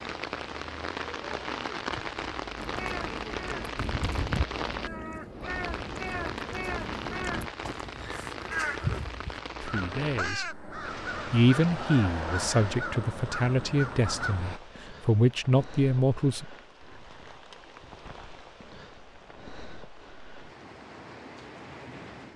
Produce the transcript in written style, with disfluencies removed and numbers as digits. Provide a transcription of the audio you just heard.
Days. Even he was subject to the fatality of destiny, from which not the immortals...